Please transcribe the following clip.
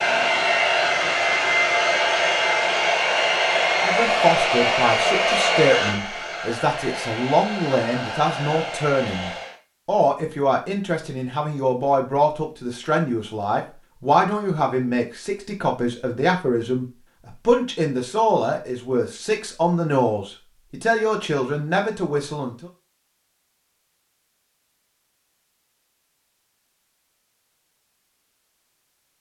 Evan fostered by such a statement as that it's a long lane that has no turning. Or if you are interested in having your boy brought up to the strenuous life, why don't you have him make 60 copies of the aphorism, "A punch in the solar is worth 6 on the nose." You tell your children never to whistle until...